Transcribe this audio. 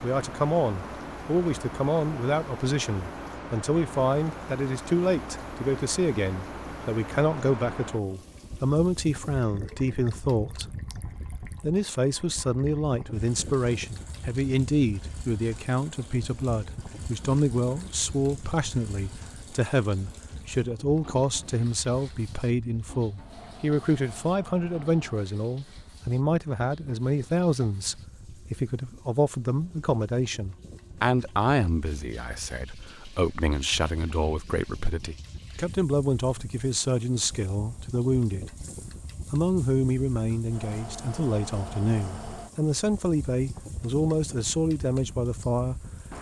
We are to come on, always to come on without opposition, until we find that it is too late to go to sea again, that we cannot go back at all. A moment he frowned, deep in thought. Then his face was suddenly alight with inspiration, heavy indeed with the account of Peter Blood, which Don Miguel swore passionately to heaven should at all costs to himself be paid in full. He recruited 500 adventurers in all, and he might have had as many thousands if he could have offered them accommodation. "And I am busy," I said, opening and shutting a door with great rapidity. Captain Blood went off to give his surgeon's skill to the wounded, among whom he remained engaged until late afternoon. And the San Felipe was almost as sorely damaged by the fire